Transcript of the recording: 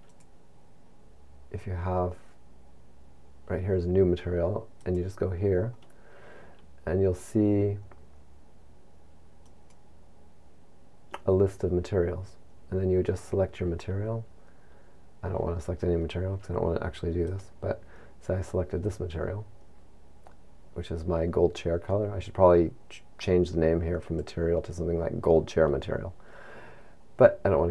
if you have, right here is a new material, and you just go here, and you'll see a list of materials, and then you just select your material. I don't want to select any material because I don't want to actually do this, but say I selected this material, which is my gold chair color. I should probably change the name here from material to something like gold chair material, but I don't want to